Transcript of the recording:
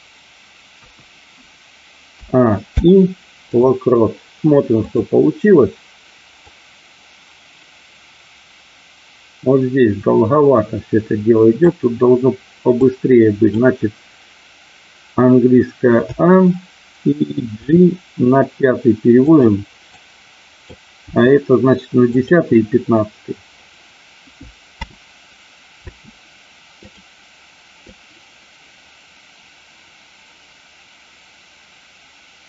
И лакросс. Смотрим, что получилось. Вот здесь долговато все это дело идет. Тут должно побыстрее быть. Значит, английская А и G на 5 переводим. А это значит на 10 и 15.